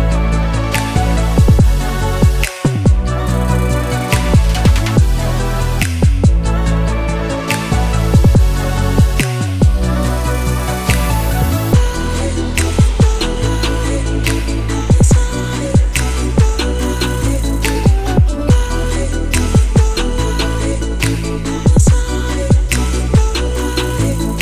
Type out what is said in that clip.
(no speech)